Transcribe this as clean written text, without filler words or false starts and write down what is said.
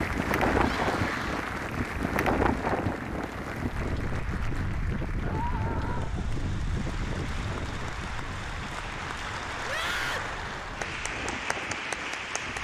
(no speech)